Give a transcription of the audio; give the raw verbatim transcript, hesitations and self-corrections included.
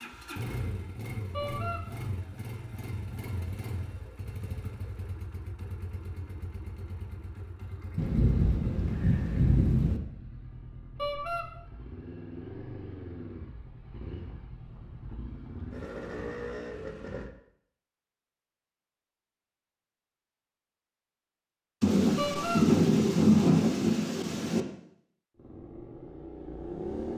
(no speech)